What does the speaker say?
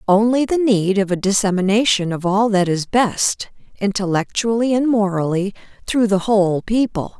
only the need of a dissemination of all that is best, intellectually and morally, through the whole people.